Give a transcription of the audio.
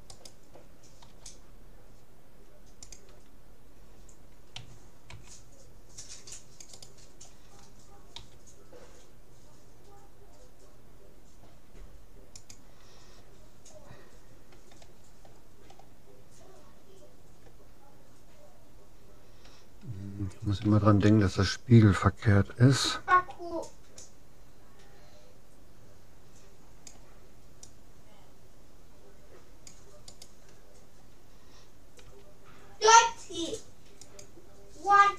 Ich muss immer dran denken, dass das Spiegel verkehrt ist.